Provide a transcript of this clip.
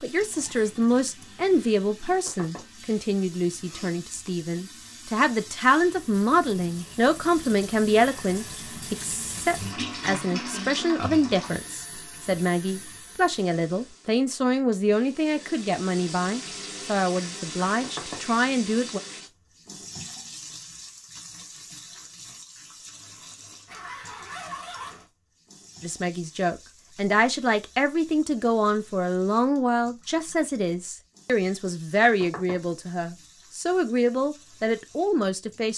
But your sister is the most enviable person, continued Lucy, turning to Stephen, to have the talent of modelling. No compliment can be eloquent, except as an expression of indifference, said Maggie, flushing a little. Plain sewing was the only thing I could get money by, so I was obliged to try and do it well. This Maggie's joke, and I should like everything to go on for a long while just as it is. Experience was very agreeable to her, so agreeable that it almost effaced